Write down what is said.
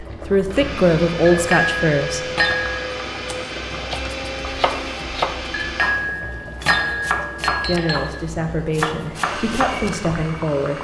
through a thick grove of old Scotch firs. Generous disapprobation, he kept from stepping forward.